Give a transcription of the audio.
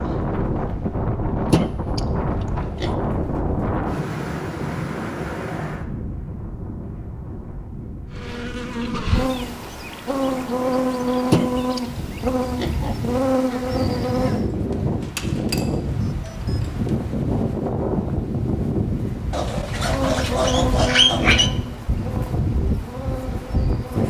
(no speech)